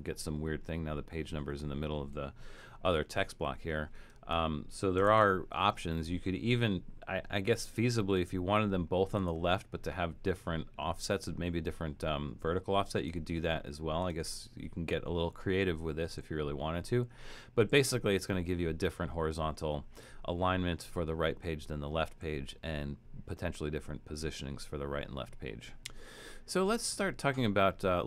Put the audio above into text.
get some weird thing. Now the page number is in the middle of the other text block here. So there are options. You could even, I guess feasibly, if you wanted them both on the left but to have different offsets, maybe a different vertical offset, you could do that as well. I guess you can get a little creative with this if you really wanted to. But basically it's going to give you a different horizontal alignment for the right page than the left page, and potentially different positionings for the right and left page. So let's start talking about